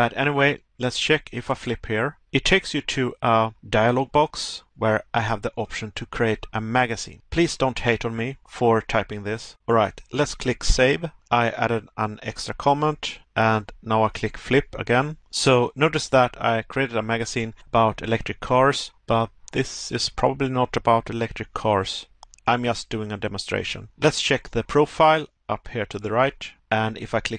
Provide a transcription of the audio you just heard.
But anyway, let's check if I flip here. It takes you to a dialog box where I have the option to create a magazine. Please don't hate on me for typing this. All right, let's click save. I added an extra comment and now I click flip again. So notice that I created a magazine about electric cars, but this is probably not about electric cars. I'm just doing a demonstration. Let's check the profile up here to the right. And if I click